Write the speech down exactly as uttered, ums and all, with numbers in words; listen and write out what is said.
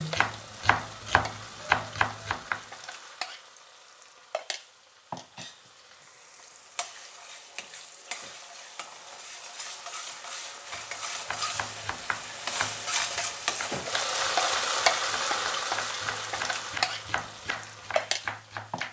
(no speech)